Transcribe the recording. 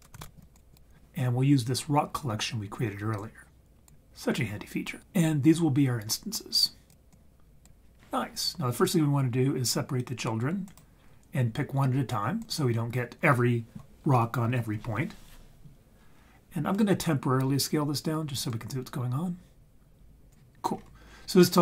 And we'll use this rock collection we created earlier. Such a handy feature. And these will be our instances. Nice. Now the first thing we want to do is separate the children and pick one at a time so we don't get every rock on every point. And I'm going to temporarily scale this down just so we can see what's going on. Cool. So this